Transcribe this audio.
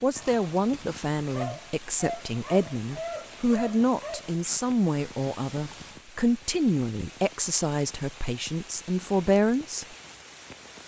Was there one of the family, excepting Edmund, who had not, in some way or other, continually exercised her patience and forbearance?